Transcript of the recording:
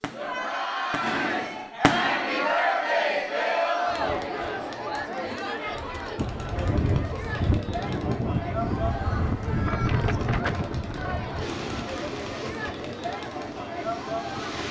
(no speech)